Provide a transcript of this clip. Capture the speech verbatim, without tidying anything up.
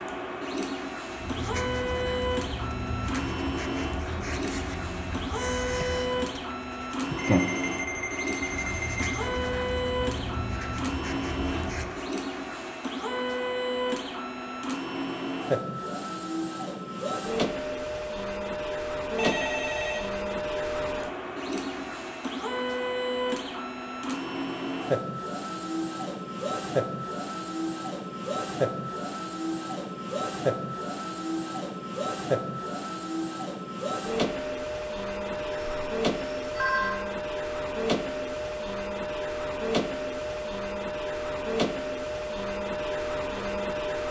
Okay.